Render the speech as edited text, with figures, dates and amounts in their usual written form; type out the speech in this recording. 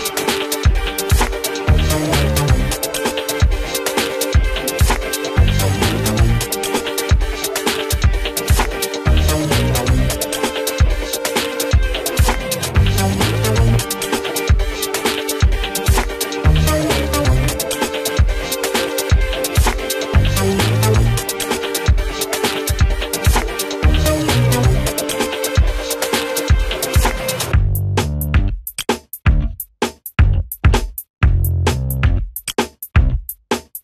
(no speech)